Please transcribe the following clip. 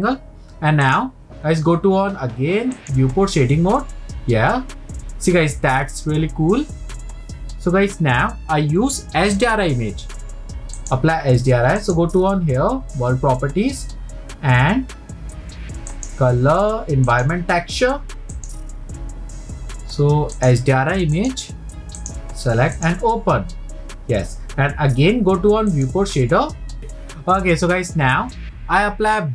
And now guys, go to on again viewport shading mode. Yeah, see guys, that's really cool. So guys, now I use HDRI image, apply HDRI. So go to on here, world properties and color, environment texture. So HDRI image, select and open. Yes, and again go to on viewport shader. Okay, so guys, now I apply